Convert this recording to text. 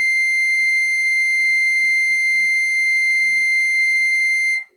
(no speech)